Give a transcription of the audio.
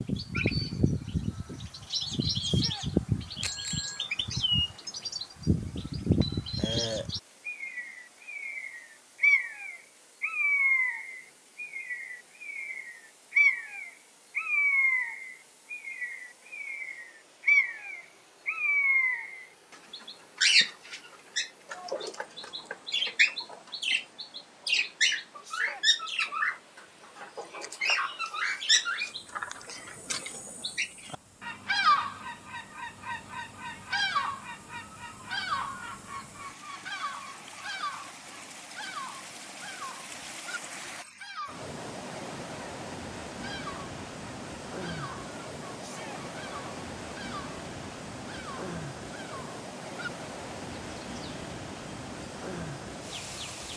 (no speech)